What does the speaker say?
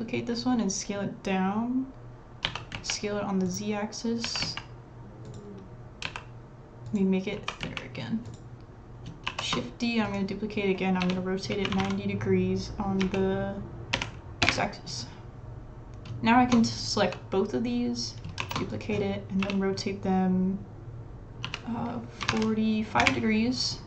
Duplicate this one and scale it down. Scale it on the z-axis. Let me make it thinner again. Shift D, I'm going to duplicate again. I'm going to rotate it 90 degrees on the x-axis. Now I can select both of these, duplicate it, and then rotate them 45 degrees.